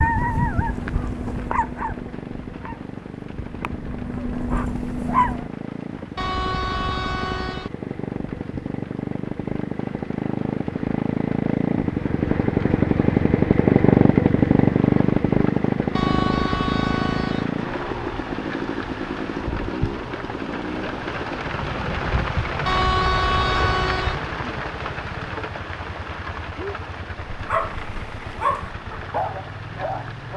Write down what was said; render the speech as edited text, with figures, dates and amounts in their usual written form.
(no speech)